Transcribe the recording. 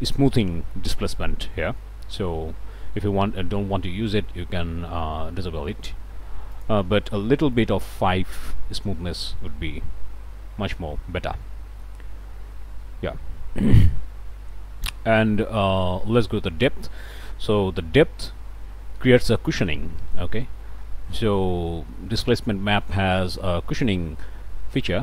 smoothing displacement here. So if you don't want to use it, you can disable it, but a little bit of 5 smoothness would be much more better. Yeah. And let's go to the depth. So the depth creates a cushioning. Okay, so displacement map has a cushioning feature